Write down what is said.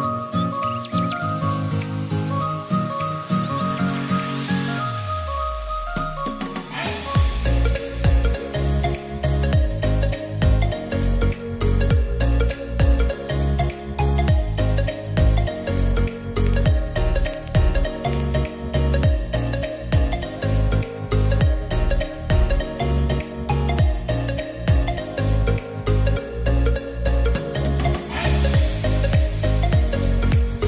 (no speech)